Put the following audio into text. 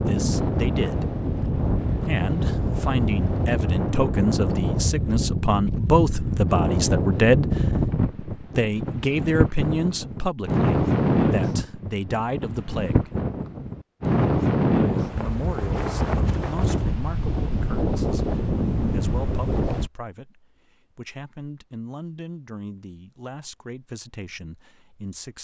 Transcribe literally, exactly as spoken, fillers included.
This they did, and, finding evident tokens of the sickness upon both the bodies that were dead, they gave their opinions publicly that they died of the plague. Memorials of the most remarkable occurrences, as well public as private, which happened in London during the last great visitation in sixteen